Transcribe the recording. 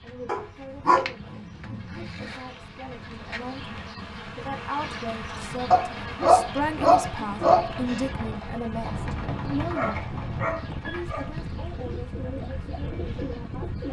Without outrage, the servitor sprang in his path, indignant and amazed. No, it is against all orders.